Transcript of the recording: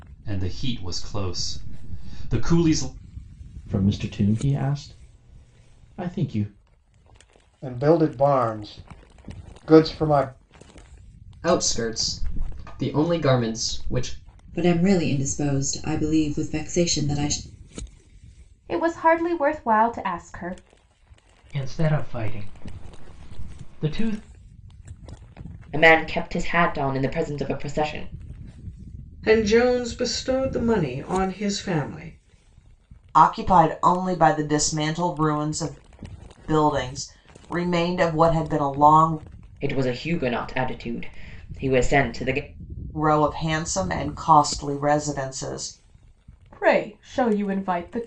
and the heat was close. The coolies... From Mr. Tomb, he asked. I think you... And builded barns. Goods for my... Outskirts. The only garments which... But I'm really indisposed, I believe with vexation that I It was hardly worthwhile to ask her. Instead of fighting. The two... A man kept his hat on in the presence of a procession. And Jones bestowed the money on his family. Occupied only by the dismantled ruins of buildings, remained of what had been a long... It was a Huguenot attitude. He was sent to the row of handsome and costly residences. Pray, shall you invite the...